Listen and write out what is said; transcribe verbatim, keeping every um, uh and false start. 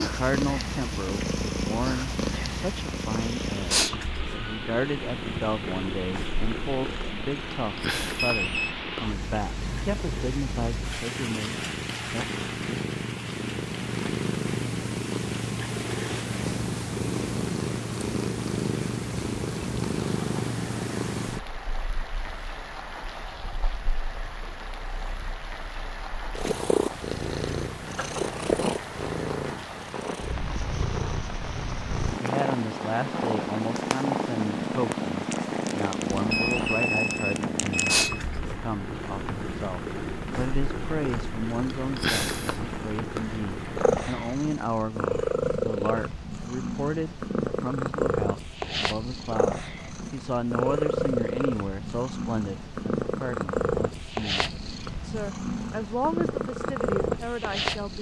Cardinal Temper was born such a fine egg. He darted at the dove one day and pulled a big tuft of feathers from his back. He kept his dignified figure. Last day, almost condescending coaching, not one little bright-eyed cardinal can come to talk of himself, but it is praise from one's own self that is praised indeed. And only an hour ago, the lark reported from his lookout above the clouds. He saw no other singer anywhere so splendid as the cardinal was singing. Sir, as long as the festivities of paradise shall be